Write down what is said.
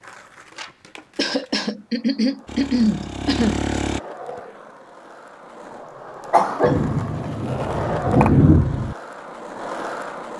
(no speech)